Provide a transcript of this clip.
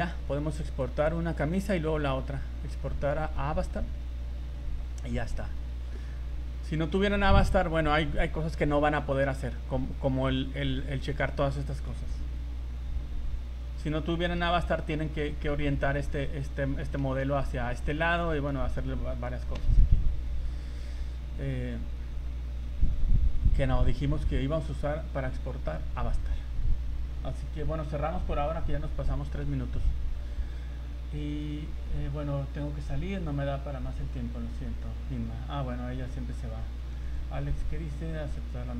Ya, podemos exportar una camisa y luego la otra. Exportar a Avastar y ya está. Si no tuvieran Avastar, bueno, hay cosas que no van a poder hacer, como el checar todas estas cosas. Si no tuvieran Avastar, tienen que orientar este modelo hacia este lado y bueno, hacerle varias cosas aquí. Que no, dijimos que íbamos a usar para exportar Avastar. Así que bueno, cerramos por ahora, que ya nos pasamos 3 minutos. Y bueno, tengo que salir, no me da para más el tiempo, lo siento. Inma. Ah, bueno, ella siempre se va. Alex, ¿qué dice? Aceptar la